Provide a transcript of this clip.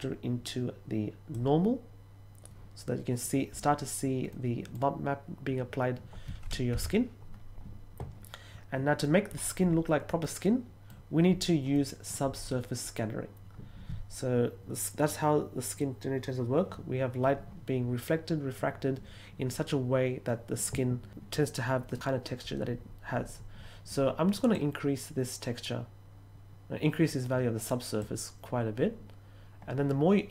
factor into the normal so that you can start to see the bump map being applied to your skin. And now to make the skin look like proper skin, we need to use subsurface scattering. So that's how the skin tensors work. We have light being refracted in such a way that the skin tends to have the kind of texture that it has. So I'm just going to increase this texture, increase this value of the subsurface quite a bit. And then the more you